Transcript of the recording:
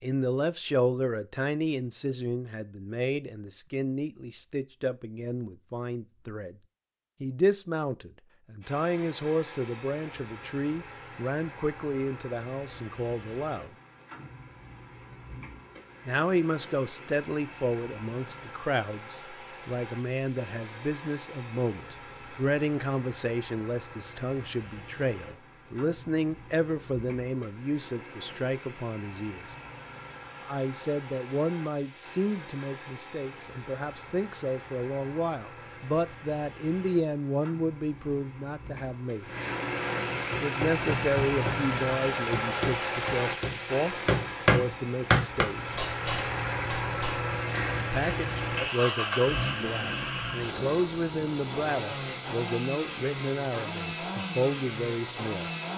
In the left shoulder, a tiny incision had been made and the skin neatly stitched up again with fine thread. He dismounted, and tying his horse to the branch of a tree, ran quickly into the house and called aloud. Now he must go steadily forward amongst the crowds, like a man that has business of moment, dreading conversation lest his tongue should betray him, listening ever for the name of Yusuf to strike upon his ears. I said that one might seem to make mistakes, and perhaps think so for a long while, but that in the end one would be proved not to have made it. If necessary, a few bars may be fixed across the fall, so as to make a stage. The package was a goat's bladder, and enclosed within the bladder was a note written in Arabic, folded very small.